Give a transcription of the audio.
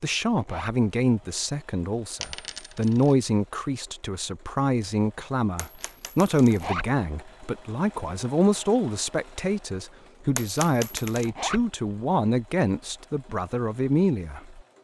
The sharper having gained the second also, the noise increased to a surprising clamour, not only of the gang, but likewise of almost all the spectators, who desired to lay 2 to 1 against the brother of Emilia.